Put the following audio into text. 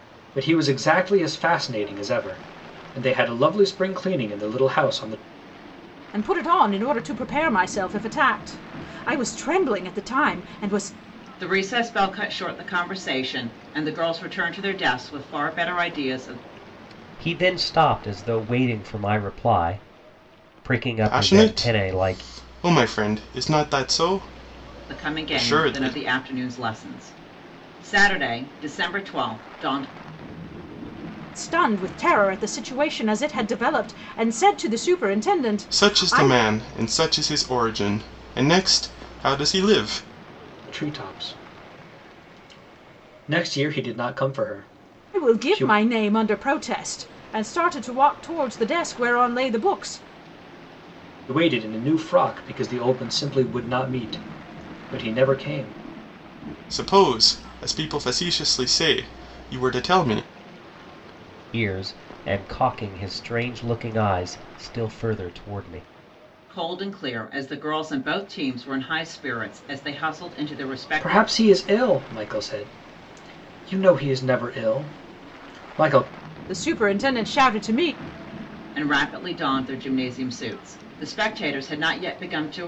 But he was exactly as fascinating as ever, and they had a lovely spring cleaning in the little house on the... And put it on in order to prepare myself if attacked. I was trembling at the time and was... The recess bell cut short the conversation, and the girls returned to their desks with far better ideas of... He then stopped as though waiting for my reply, pricking up his antennae like... Oh, my friend, is not that so? The coming game than of the afternoon's lessons. Saturday, December 12th, dawned... Stunned with terror at the situation as it had developed, and said to the superintendent... Such is the man, and such is his origin. And next, how does he live? The treetops. Next year he did not come for her. I will give my name under protest, and started to walk towards the desk whereon lay the books. He waited in a new frock because the old one simply would not meet, but he never came. Suppose, as people facetiously say, you were to tell me. Ears, and cocking his strange-looking eyes still further toward me. Cold and clear, as the girls in both teams were in high spirits as they hustled into their respective... Perhaps he is ill, Michael said. You know he is never ill. Michael... The superintendent shouted to me. And rapidly donned their gymnasium suits. The spectators had not yet begun to